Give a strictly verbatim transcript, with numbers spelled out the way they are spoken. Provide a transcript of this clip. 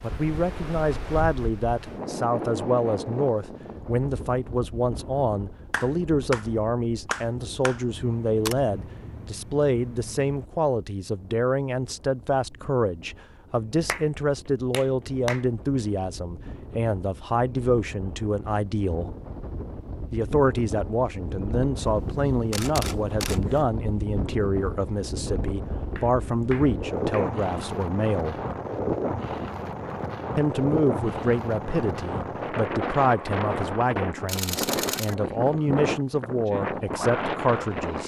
But we recognize gladly that, south as well as north, when the fight was once on, the leaders of the armies and the soldiers whom they led displayed the same qualities of daring and steadfast courage, of disinterested loyalty and enthusiasm, and of high devotion to an ideal. The authorities at Washington then saw plainly enough what had been done in the interior of Mississippi, far from the reach of telegraphs or mail. Him to move with great rapidity, but deprived him of his wagon trains, and of all munitions of war except cartridges.